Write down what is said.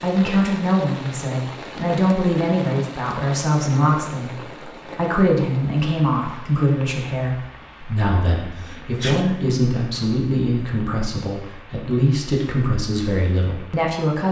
I've encountered no one, he said, and I don't believe anybody's about but ourselves and Locksley. I quitted him and came off, concluded Richard Hare. Now then, if water isn't absolutely incompressible, at least it compresses very little. Nephew or cousin